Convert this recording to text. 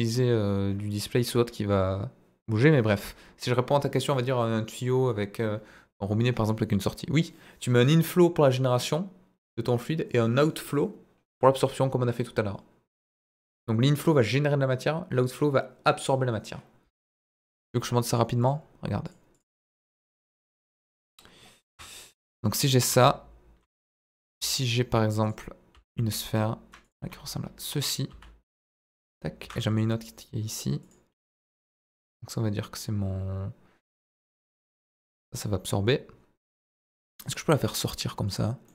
utiliser du displace ou autre qui va bouger, mais bref. Si je réponds à ta question, on va dire un tuyau avec un robinet par exemple avec une sortie. Oui, tu mets un inflow pour la génération de ton fluide et un outflow pour l'absorption comme on a fait tout à l'heure. Donc l'inflow va générer de la matière, l'outflow va absorber la matière. Tu veux que je montre ça rapidement? Regarde. Donc si j'ai ça, si j'ai par exemple une sphère qui ressemble à ceci, tac, et j'en mets une autre qui est ici. Donc ça on va dire que c'est mon... Ça va absorber. Est-ce que je peux la faire sortir comme ça?